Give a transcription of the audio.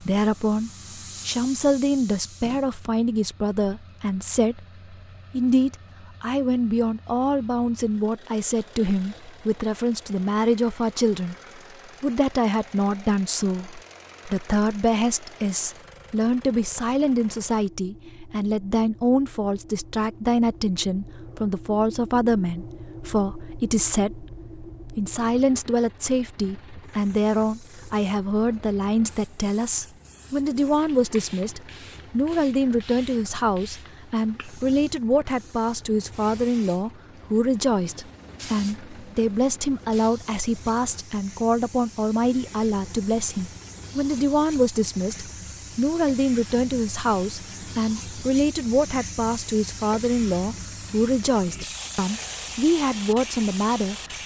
Thereupon, Shams al-Din despaired of finding his brother and said, "Indeed, I went beyond all bounds in what I said to him with reference to the marriage of our children. Would that I had not done so." The third behest is, learn to be silent in society and let thine own faults distract thine attention from the faults of other men. For it is said, "In silence dwelleth safety," and thereon I have heard the lines that tell us, when the divan was dismissed, Nur al-Din returned to his house and related what had passed to his father-in-law, who rejoiced. And they blessed him aloud as he passed and called upon Almighty Allah to bless him. When the divan was dismissed, Nur al-Din returned to his house and related what had passed to his father-in-law, who rejoiced. And we had words on the matter